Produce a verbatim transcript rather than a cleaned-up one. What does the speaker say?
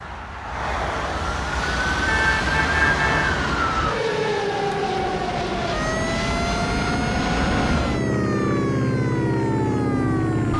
(no speech)